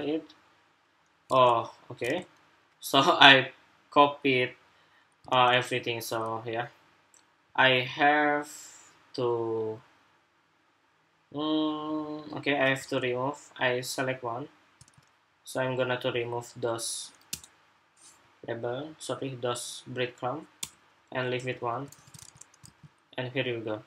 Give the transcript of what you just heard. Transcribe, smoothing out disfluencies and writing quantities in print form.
it. Oh, okay. So I copied everything. So yeah, I have to okay, I have to remove. I select one, so I'm gonna to remove those label, sorry, those breadcrumb, and leave it one. And here you go.